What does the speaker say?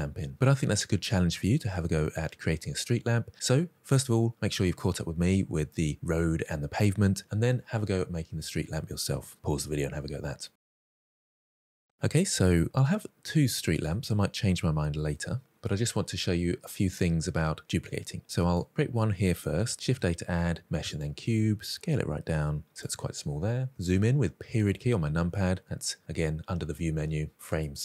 lamp in. But I think that's a good challenge for you to have a go at creating a street lamp. So first of all, make sure you've caught up with me with the road and the pavement, and then have a go at making the street lamp yourself. Pause the video and have a go at that. Okay, so I'll have 2 street lamps. I might change my mind later, but I just want to show you a few things about duplicating. So I'll create one here first, Shift A to add, mesh and then cube, scale it right down so it's quite small there. Zoom in with period key on my numpad. That's again under the view menu, frames.